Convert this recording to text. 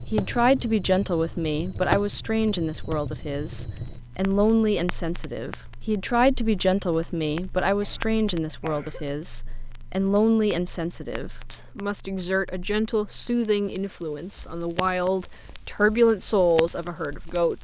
He had tried to be gentle with me, but I was strange in this world of his, and lonely and sensitive. He had tried to be gentle with me, but I was strange in this world of his, and lonely and sensitive. Must exert a gentle, soothing influence on the wild, turbulent souls of a herd of goats.